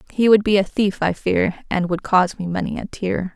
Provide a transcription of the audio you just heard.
He would be a thief, I fear, and would cause me many a tear.